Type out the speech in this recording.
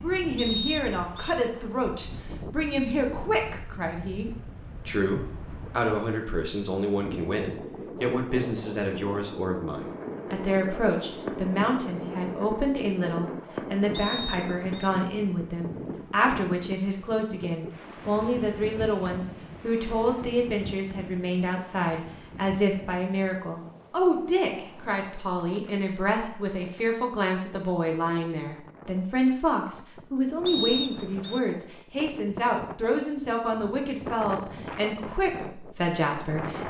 "Bring him here and I'll cut his throat. Bring him here quick," cried he. True. Out of 100 persons, only one can win. Yet what business is that of yours or of mine? At their approach, the mountain had opened a little, and the bagpiper had gone in with them, after which it had closed again. Only the 3 little ones who told the adventures had remained outside, as if by a miracle. "Oh, Dick!" cried Polly, in a breath, with a fearful glance at the boy lying there. Then Friend Fox, who was only waiting for these words, hastens out, throws himself on the wicked fowls, and "Quick," said Jasper,